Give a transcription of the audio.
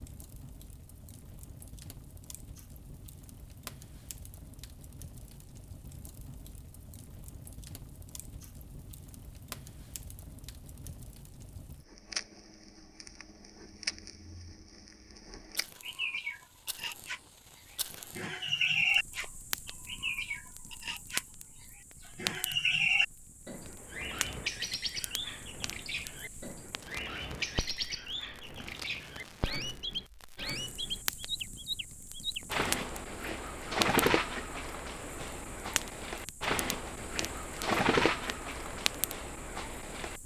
(no speech)